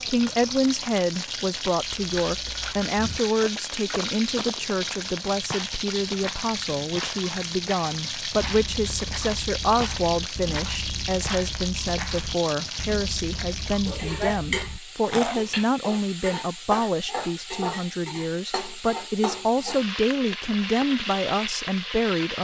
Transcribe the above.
King Edwin's head was brought to York, and afterwards taken into the church of the blessed Peter the Apostle, which he had begun, but which his successor Oswald finished. As has been said before, heresy has been condemned, for it has not only been abolished these 200 years, but it is also daily condemned by us and buried